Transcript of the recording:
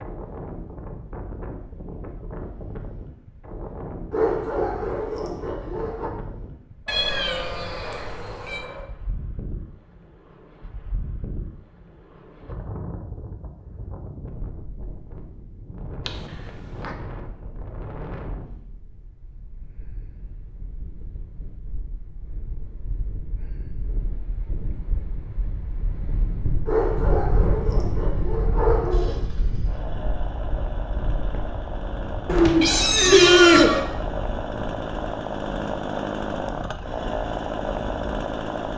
(no speech)